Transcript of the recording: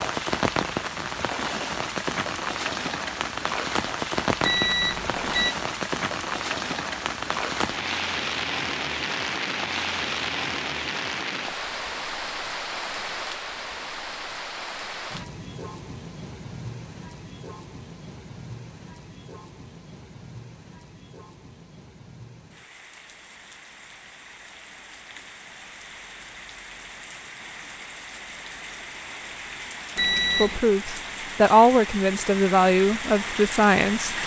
Proof that all were convinced of the value of the science.